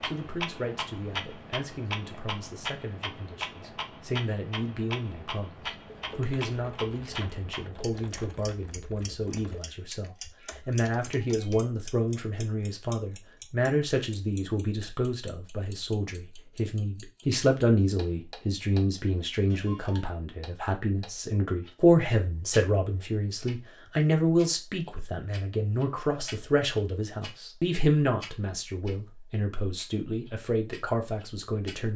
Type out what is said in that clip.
So the prince writes to the abbot, asking him to promise the second of the conditions, saying that it need be only a promise, for he has not the least intention of holding to a bargain with one so evil as yourself, and that after he has won the throne from Henry his father, matters such as these will be disposed of by his soldiery, if need be." He slept uneasily, his dreams being strangely compounded of happiness and grief. "'Fore heaven," said Robin furiously, "I never will speak with that man again, nor cross the threshold of his house." "Leave him not, Master Will," interposed Stuteley, afraid that Carfax was going to turn